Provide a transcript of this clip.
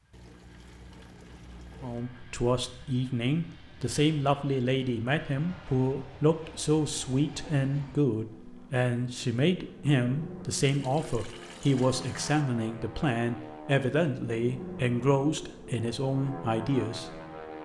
Towards evening, the same lovely lady met him who looked so sweet and good, and she made him the same offer. He was examining the plan, evidently engrossed in his own ideas.